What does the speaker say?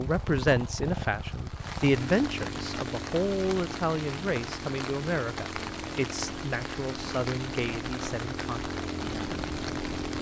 represents in a fashion the adventures of the whole Italian race coming to America, its natural southern gaiety setting contrast.